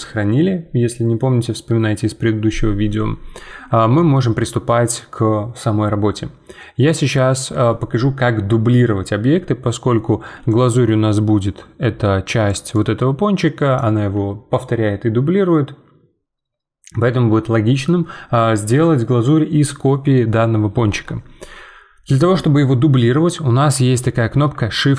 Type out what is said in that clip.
сохранили. Если не помните, вспоминайте из предыдущего видео. Мы можем приступать к самой работе. Я сейчас покажу, как дублировать объекты, поскольку глазурь у нас будет эта часть вот этого пончика, она его повторяет и дублирует. Поэтому будет логичным сделать глазурь из копии данного пончика. Для того, чтобы его дублировать, у нас есть такая кнопка Shift+.